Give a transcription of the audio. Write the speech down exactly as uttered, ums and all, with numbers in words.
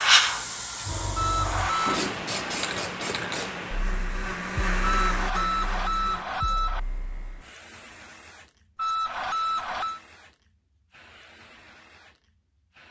(no speech)